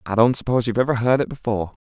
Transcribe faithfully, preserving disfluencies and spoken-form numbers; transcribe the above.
I don't suppose you've ever heard it before.